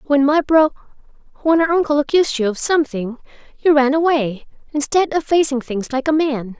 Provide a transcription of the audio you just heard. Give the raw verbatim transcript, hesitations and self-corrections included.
When my bro... When our uncle accused you of something, you ran away, instead of facing things like a man.